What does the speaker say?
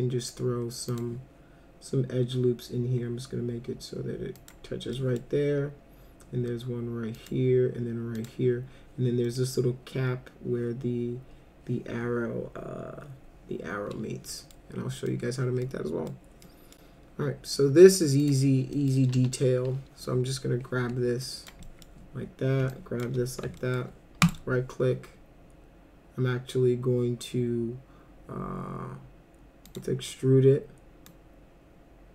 and just throw some edge loops in here. I'm just going to make it so that it touches right there, and there's one right here, and then right here, and then there's this little cap where the arrow meets, and I'll show you guys how to make that as well. Alright, so this is easy detail. So I'm just going to grab this like that, grab this like that, right click. I'm actually going to let's extrude it.